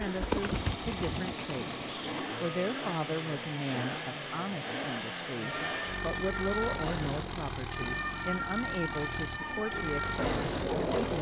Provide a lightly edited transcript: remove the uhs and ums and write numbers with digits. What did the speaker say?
apprentices to different trades, for their father was a man of honest industry, but with little or no property, and unable to support the expense of keeping